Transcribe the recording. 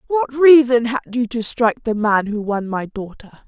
What reason had you to strike the man who won my daughter?